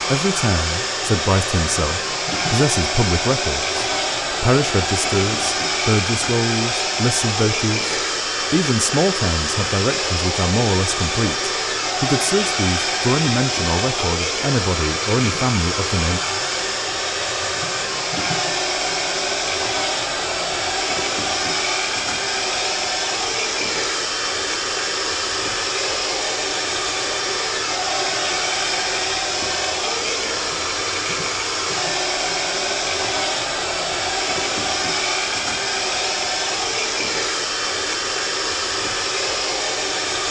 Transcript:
Every town, said Bryce to himself, possesses public records. Parish registers, burgess rolls, lists of voters. Even small towns have directories which are more or less complete. He could search these for any mention or record of anybody or any family of the name.